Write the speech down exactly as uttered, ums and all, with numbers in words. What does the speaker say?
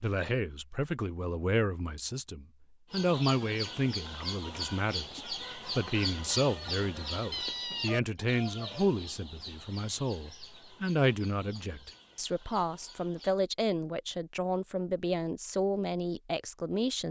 De la Haye is perfectly well aware of my system and of my way of thinking on religious matters, but being himself very devout, he entertains a holy sympathy for my soul, and I do not object. Repast from the village inn, which had drawn from Bibiaine so many exclamations